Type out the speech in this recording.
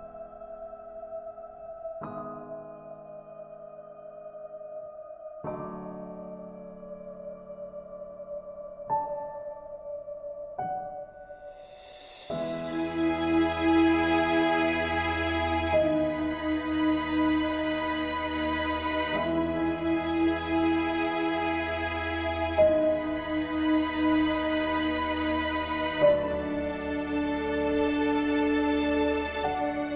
(no speech)